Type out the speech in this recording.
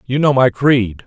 You know my creed.